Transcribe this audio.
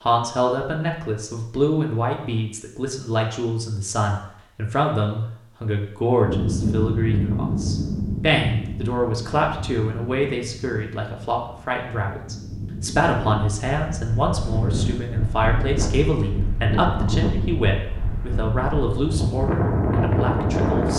Hans held up a necklace of blue and white beads that glistened like jewels in the sun. In front of them hung a gorgeous filigree cross. Bang! The door was clapped to, and away they scurried like a flock of frightened rabbits. Spat upon his hands, and once more, stooping in the fireplace, gave a leap, and up the chimney he went, with a rattle of loose mortar and a black trickle of